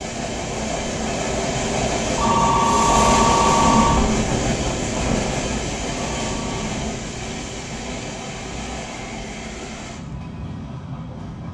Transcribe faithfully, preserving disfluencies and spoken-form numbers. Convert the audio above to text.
(no speech)